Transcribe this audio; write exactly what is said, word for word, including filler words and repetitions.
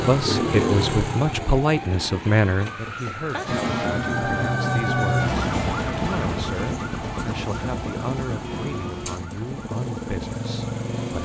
Thus, it was with much politeness of manner that he heard Captain pronounce these words. "Tomorrow, sir, I shall have the honor of waiting upon you on business."